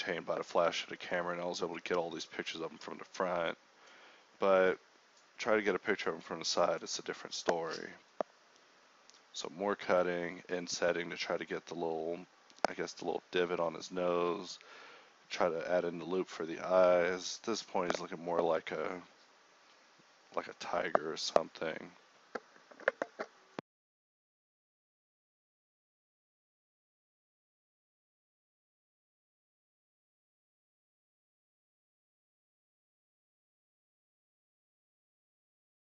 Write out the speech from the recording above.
obtained by the flash of the camera, and I was able to get all these pictures of them from the front. But try to get a picture of them from the side, it's a different story. So more cutting and setting to try to get the little, I guess the little divot on his nose. Try to add in the loop for the eyes. At this point he's looking more like a tiger or something.